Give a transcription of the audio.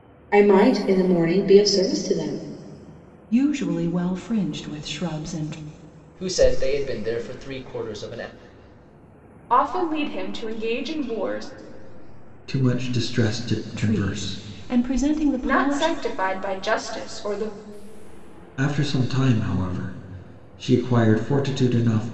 I might, in the morning, be of service to them. Usually well fringed with shrubs and... Who said they had been there for 3/4 of an hour? Often lead him to engage in wars. Too much distress to converse. And presenting the not sanctified by justice or the... After some time, however, she acquired fortitude enough